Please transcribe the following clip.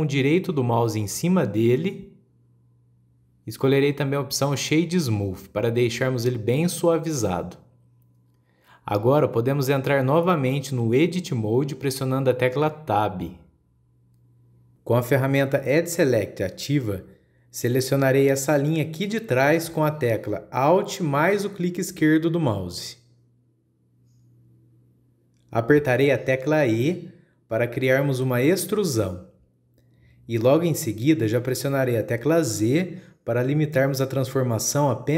o direito do mouse em cima dele. Escolherei também a opção Shade Smooth para deixarmos ele bem suavizado. Agora podemos entrar novamente no Edit Mode pressionando a tecla Tab. Com a ferramenta Add Select ativa, selecionarei essa linha aqui de trás com a tecla Alt mais o clique esquerdo do mouse. Apertarei a tecla E para criarmos uma extrusão. E logo em seguida já pressionarei a tecla Z para limitarmos a transformação apenas